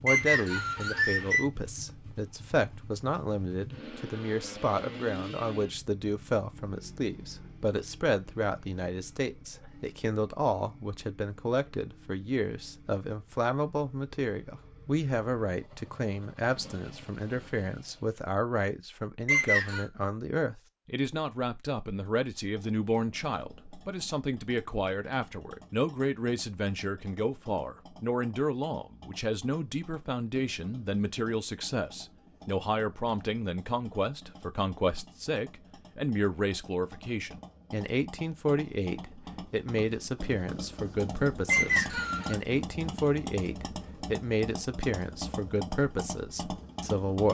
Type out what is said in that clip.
more deadly than the fatal upas. Its effect was not limited to the mere spot of ground on which the dew fell from its leaves, but it spread throughout the United States. It kindled all which had been collected for years of inflammable material. We have a right to claim abstinence from interference with our rights from any government on the earth. It is not wrapped up in the heredity of the newborn child, but is something to be acquired afterward. No great race adventure can go far, nor endure long, which has no deeper foundation than material success, no higher prompting than conquest for conquest's sake, and mere race glorification. In 1848, it made its appearance for good purposes. In 1848, it made its appearance for good purposes. Civil War.